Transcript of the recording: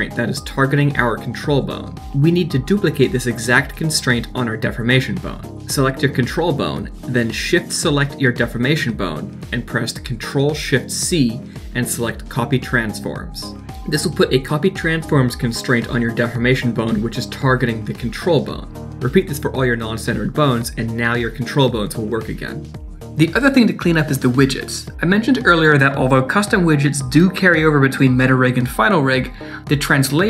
that is targeting our control bone. We need to duplicate this exact constraint on our deformation bone. Select your control bone, then Shift-select your deformation bone, and press Ctrl-Shift-C and select Copy Transforms. This will put a Copy Transforms constraint on your deformation bone, which is targeting the control bone. Repeat this for all your non-centered bones, and now your control bones will work again. The other thing to clean up is the widgets. I mentioned earlier that although custom widgets do carry over between MetaRig and FinalRig, the translation